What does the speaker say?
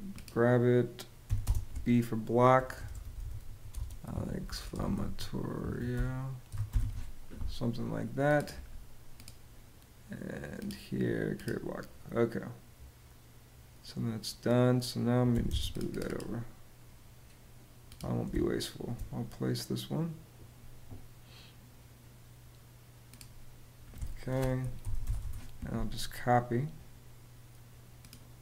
grab it. B for black. Exclamatoria. Something like that. And here, create block. Okay. So that's done. So now I'm going to just move that over. I won't be wasteful. I'll place this one. Okay. And I'll just copy.